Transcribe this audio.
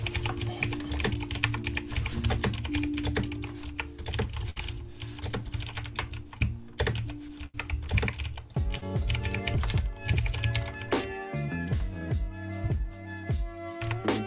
(no speech)